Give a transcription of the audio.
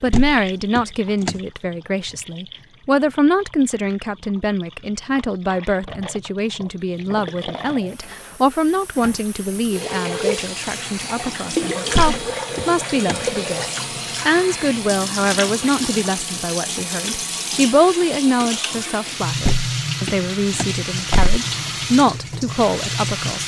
But Mary did not give in to it very graciously, whether from not considering Captain Benwick entitled by birth and situation to be in love with an Elliot, or from not wanting to believe Anne a greater attraction to Uppercross than herself, must be left to be guessed. Anne's goodwill, however, was not to be lessened by what she heard. She boldly acknowledged herself flattered, as they were reseated in the carriage, not to call at Uppercross